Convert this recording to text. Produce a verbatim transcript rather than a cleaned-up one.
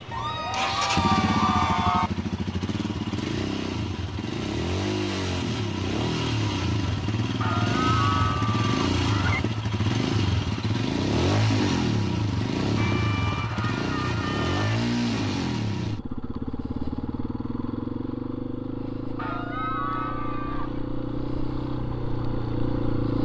(no speech)